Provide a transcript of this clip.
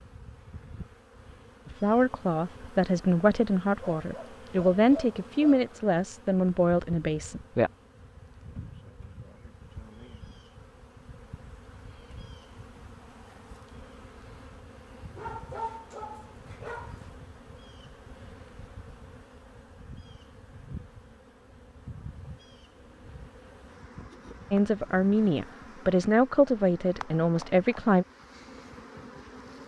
a flour cloth that has been wetted in hot water. It will then take a few minutes less than when boiled in a basin. Yeah. Of Armenia, but is now cultivated in almost every climate.